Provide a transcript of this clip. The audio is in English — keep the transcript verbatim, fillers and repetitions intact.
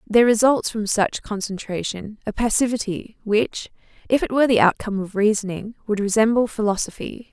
There results from such concentration a passivity which, if it were the outcome of reasoning, would resemble philosophy.